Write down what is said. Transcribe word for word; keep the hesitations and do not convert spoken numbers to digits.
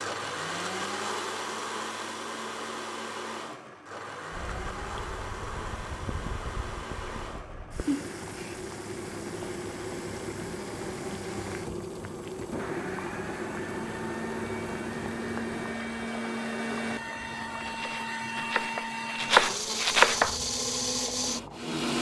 (no speech)